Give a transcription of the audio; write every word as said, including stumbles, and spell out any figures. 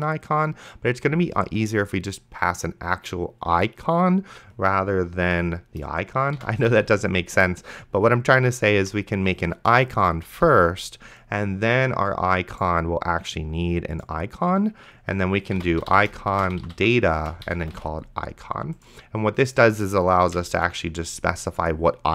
icon, but it's going to be easier if we just pass an actual icon rather than the icon. I know that doesn't make sense, but what I'm trying to say is we can make an icon first, and then our icon will actually need an icon, and then we can do icon data and then call it icon. And what this does is allows us to actually just specify what